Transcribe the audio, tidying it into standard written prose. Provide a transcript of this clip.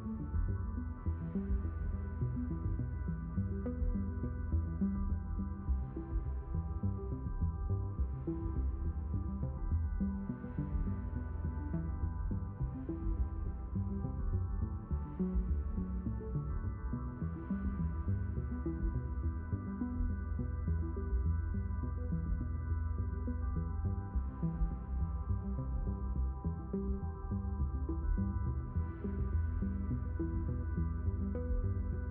(no speech)